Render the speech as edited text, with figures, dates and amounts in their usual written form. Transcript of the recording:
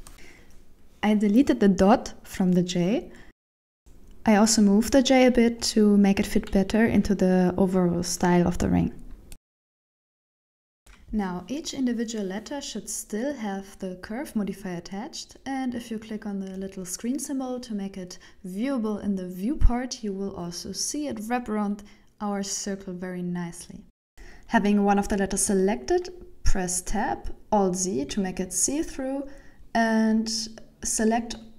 I deleted the dot from the J. I also moved the J a bit to make it fit better into the overall style of the ring. Now, each individual letter should still have the curve modifier attached, and if you click on the little screen symbol to make it viewable in the viewport, you will also see it wrap around our circle very nicely. Having one of the letters selected, press Tab, Alt-Z to make it see-through, and select